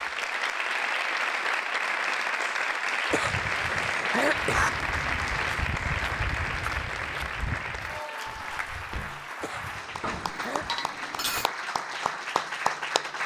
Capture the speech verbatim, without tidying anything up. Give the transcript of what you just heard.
(no speech)